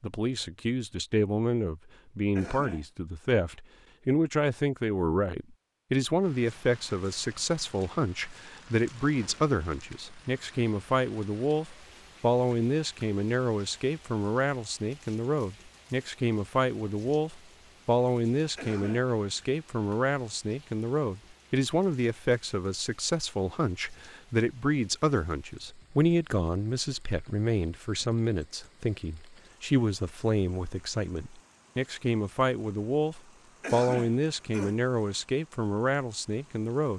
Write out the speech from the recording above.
The police accused the stablemen of being parties to the theft, in which I think they were right. It is one of the effects of a successful hunch that it breeds other hunches. Next came a fight with a wolf. Following this came a narrow escape from a rattlesnake in the road. Next came a fight with a wolf. Following this came a narrow escape from a rattlesnake in the road. It is one of the effects of a successful hunch that it breeds other hunches. When he had gone, Mrs. Pett remained for some minutes, thinking. She was aflame with excitement. Next came a fight with a wolf. Following this came a narrow escape from a rattlesnake in the road.